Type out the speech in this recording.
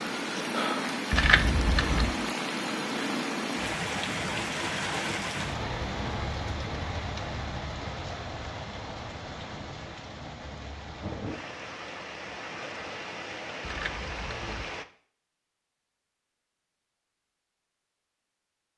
(no speech)